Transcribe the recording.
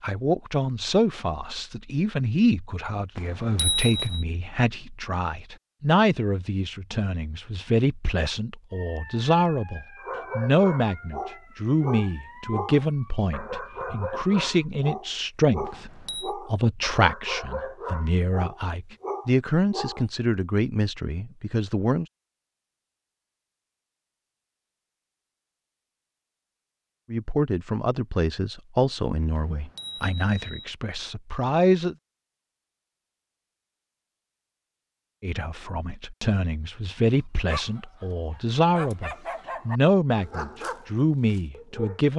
I walked on so fast that even he could hardly have overtaken me had he tried. Neither of these returnings was very pleasant or desirable. No magnet drew me to a given point, increasing in its strength of attraction the nearer I came. The occurrence is considered a great mystery because the worms reported from other places also in Norway. I neither expressed surprise at data from it. Turnings was very pleasant or desirable. No magnet drew me to a given